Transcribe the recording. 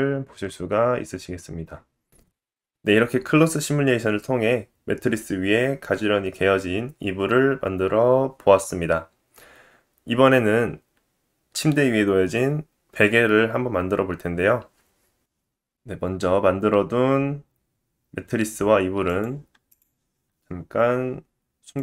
보실 수가 있으시겠습니다. 네, 이렇게 클로스 시뮬레이션을 통해 매트리스 위에 가지런히 개어진 이불을 만들어 보았습니다. 이번에는 침대 위에 놓여진 베개를 한번 만들어 볼 텐데요. 네, 먼저 만들어둔 매트리스와 이불은 잠깐